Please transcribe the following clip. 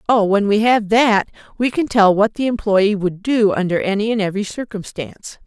Oh, when we have that, we can tell what the employee would do under any and every circumstance.